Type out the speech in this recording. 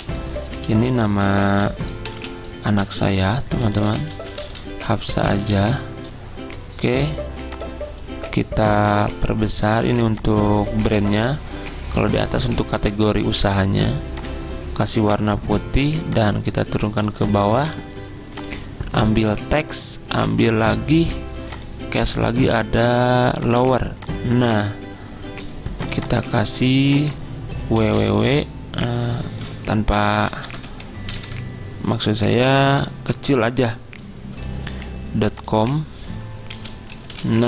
Ini nama anak saya teman-teman, Hafsa aja. Oke, kita perbesar. Ini untuk brandnya. Kalau di atas untuk kategori usahanya, kasih warna putih dan kita turunkan ke bawah. Ambil teks, ambil lagi cash, lagi ada lower. Nah, kita kasih www tanpa, maksud saya kecil aja, .com. Nah,